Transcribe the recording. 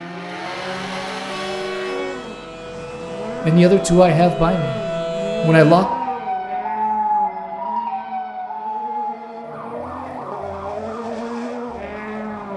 And the other two I have by me. When I lock...